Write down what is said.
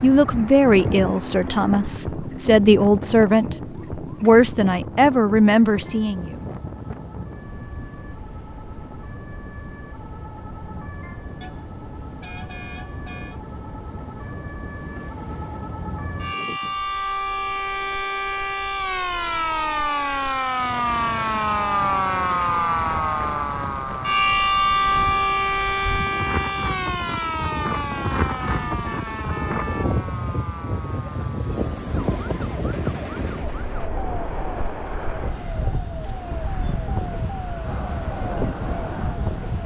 "You look very ill, Sir Thomas," said the old servant. "Worse than I ever remember seeing you."